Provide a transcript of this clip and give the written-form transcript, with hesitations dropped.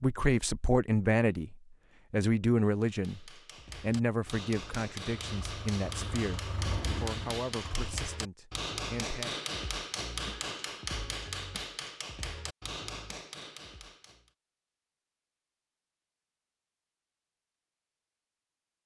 We crave support in vanity, as we do in religion, and never forgive contradictions in that sphere, for however persistent and